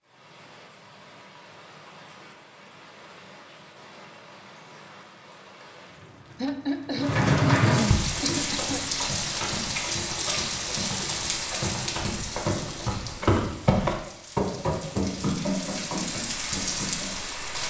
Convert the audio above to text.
(no speech)